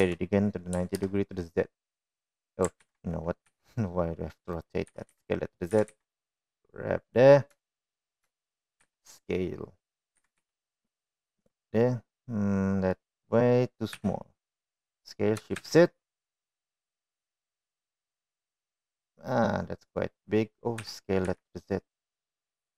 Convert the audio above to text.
rotate it again to the 90 degree to the Z. Oh, you know what? Why do I have to rotate that? Scale it to the Z. Grab there. Scale. There. That's way too small. Scale, Shift Z. That's quite big. Oh, scale that to Z.